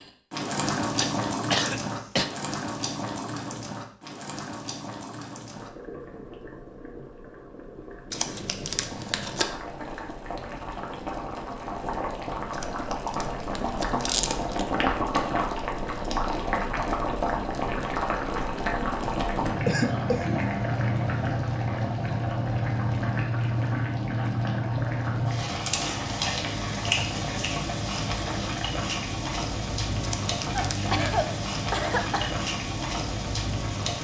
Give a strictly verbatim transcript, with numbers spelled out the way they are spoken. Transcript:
(no speech)